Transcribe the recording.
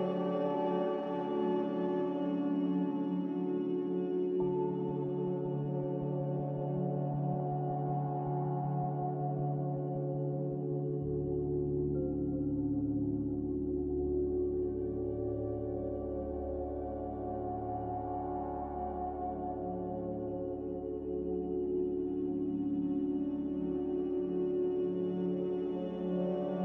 (no speech)